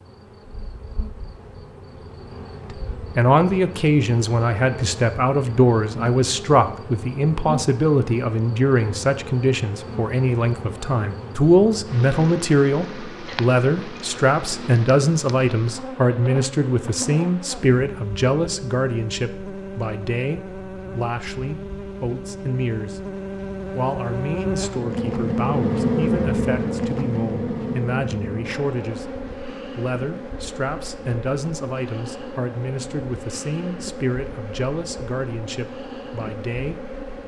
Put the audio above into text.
And on the occasions when I had to step out of doors, I was struck with the impossibility of enduring such conditions for any length of time. Tools, metal material, leather, straps, and dozens of items are administered with the same spirit of jealous guardianship by Day, Lashley, Oates, and Mears, while our main storekeeper Bowers even affects to bemoan imaginary shortages. Leather, straps, and dozens of items are administered with the same spirit of jealous guardianship by Day,